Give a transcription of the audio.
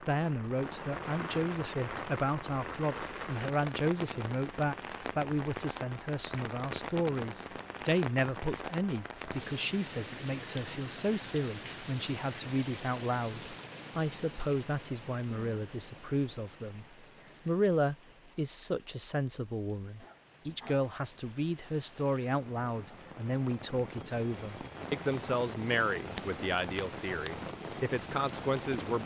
Diana wrote her Aunt Josephine about our club, and her Aunt Josephine wrote back that we were to send her some of our stories. Jane never puts any because she says it makes her feel so silly when she had to read it out loud. I suppose that is why Marilla disapproves of them. Marilla is such a sensible woman. Each girl has to read her story out loud, and then we talk it over. Make themselves merry with the ideal theory. If its consequences were